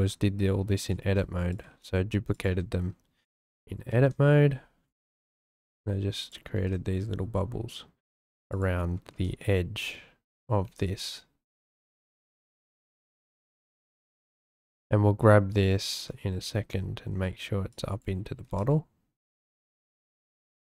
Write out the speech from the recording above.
just did all this in edit mode. So I duplicated them in edit mode. I just created these little bubbles around the edge of this. And we'll grab this in a second and make sure it's up into the bottle.